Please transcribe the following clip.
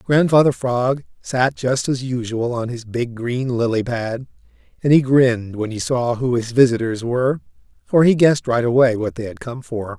Grandfather Frog sat just as usual on his big green lily pad, and he grinned when he saw who his visitors were, for he guessed right away what they had come for.